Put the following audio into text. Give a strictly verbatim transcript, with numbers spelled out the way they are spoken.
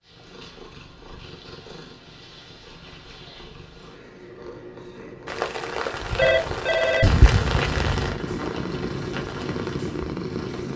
(no speech)